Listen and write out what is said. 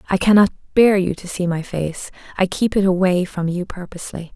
I cannot bear you to see my face. I keep it away from you purposely.